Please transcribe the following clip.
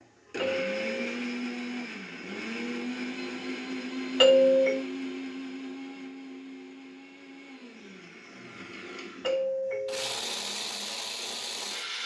(no speech)